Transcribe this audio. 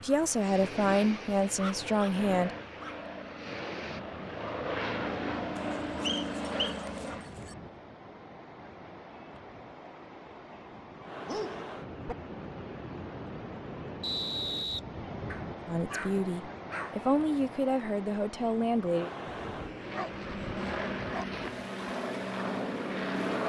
He also had a fine, handsome, strong hand. On its beauty. If only you could have heard the hotel landlady.